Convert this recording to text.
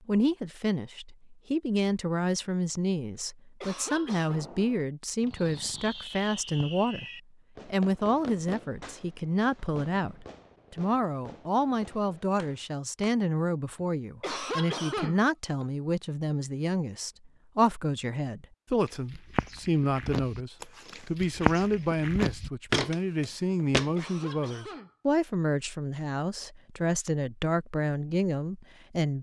When he had finished, he began to rise from his knees, but somehow his beard seemed to have stuck fast in the water, and with all his efforts he could not pull it out. "Tomorrow all my 12 daughters shall stand in a row before you, and if you cannot tell me which of them is the youngest, off goes your head." Tillotson seemed not to notice, to be surrounded by a mist which prevented his seeing the emotions of others. Wife emerged from the house, dressed in a dark brown gingham and